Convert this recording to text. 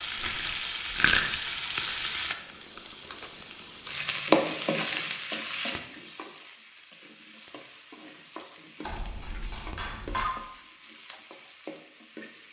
(no speech)